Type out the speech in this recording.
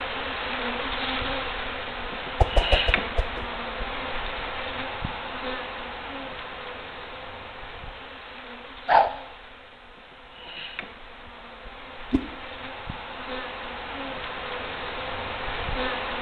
(no speech)